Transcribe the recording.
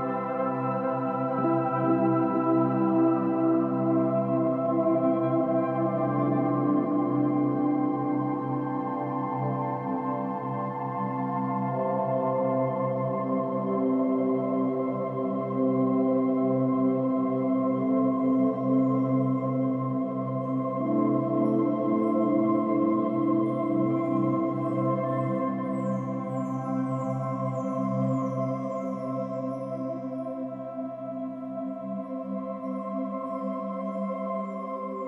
(no speech)